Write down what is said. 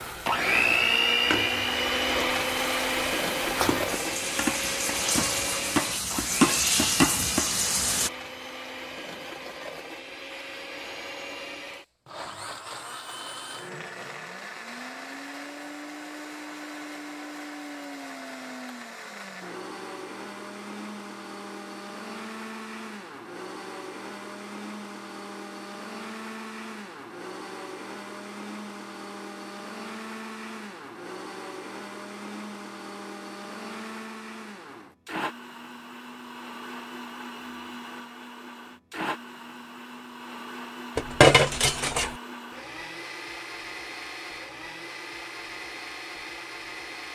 (no speech)